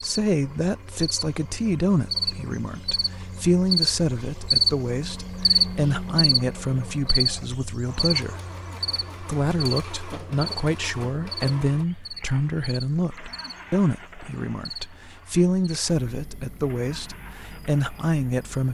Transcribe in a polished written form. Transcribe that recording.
"Say, that fits like a tea, don't it?" he remarked, feeling the set of it at the waist and eyeing it from a few paces with real pleasure. The latter looked, not quite sure, and then turned her head and looked. "Don't it?" he remarked, feeling the set of it at the waist and eyeing it from